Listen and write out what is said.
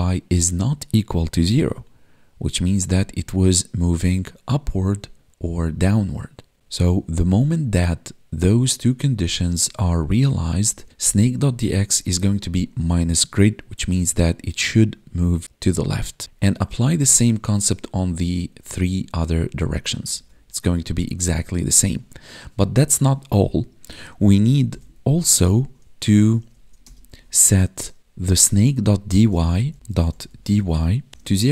y is not equal to 0, which means that it was moving upward or downward. So the moment that those two conditions are realized, snake.dx is going to be minus grid, which means that it should move to the left. And apply the same concept on the 3 other directions. It's going to be exactly the same. But that's not all. We need also to set the snake.dy to 0.